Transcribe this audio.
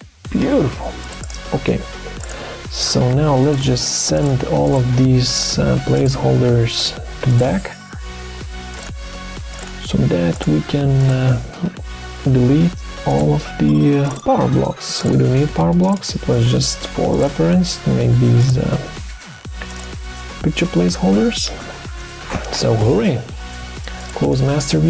Beautiful. Okay, so now let's just send all of these placeholders to back, so that we can delete all of the power blocks. We don't need power blocks, it was just for reference to make these picture placeholders. So hooray! Close master view.